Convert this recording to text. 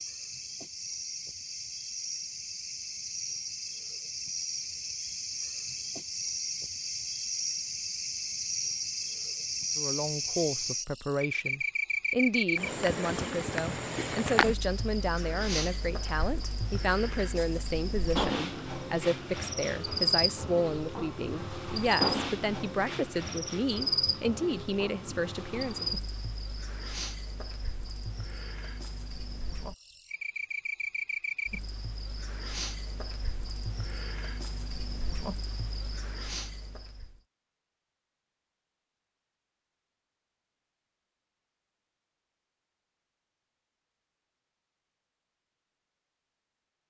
Through a long course of preparation. Indeed, said Monte Cristo. And so those gentlemen down there are men of great talent? He found the prisoner in the same position, as if fixed there, his eyes swollen with weeping. Yes, but then he breakfasted with me. Indeed, he made his first appearance at the...